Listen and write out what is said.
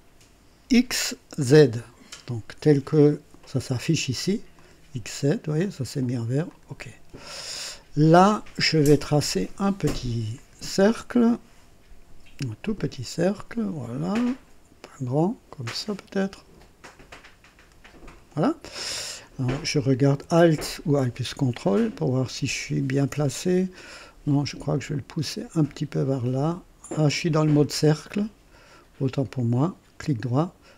XZ, donc tel que ça s'affiche ici, XZ, vous voyez, ça s'est mis en vert, ok. Là, je vais tracer un petit cercle, un tout petit cercle, voilà, pas grand, comme ça peut-être. Voilà. Alors, je regarde Alt ou Alt plus CTRL pour voir si je suis bien placé. Non, je crois que je vais le pousser un petit peu vers là. Ah, je suis dans le mode cercle, autant pour moi. Clic droit,